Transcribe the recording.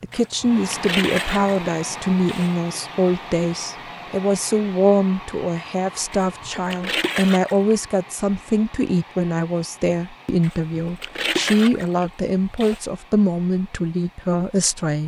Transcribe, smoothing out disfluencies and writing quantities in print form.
The kitchen used to be a paradise to me in those old days. It was so warm to a half-starved child, and I always got something to eat when I was there. Interview. She allowed the impulse of the moment to lead her astray.